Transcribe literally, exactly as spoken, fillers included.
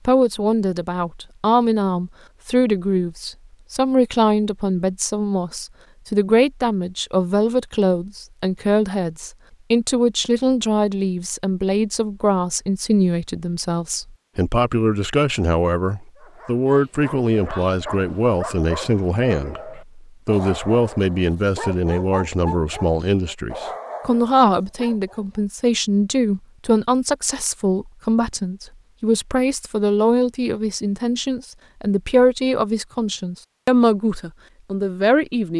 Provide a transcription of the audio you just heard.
Poets wandered about, arm in arm, through the grooves. Some reclined upon beds of moss, to the great damage of velvet clothes and curled heads, into which little dried leaves and blades of grass insinuated themselves. In popular discussion, however, the word frequently implies great wealth in a single hand, though this wealth may be invested in a large number of small industries. Conrad obtained the compensation due to an unsuccessful combatant. He was praised for the loyalty of his intentions and the purity of his conscience. Emma Gute, on the very evening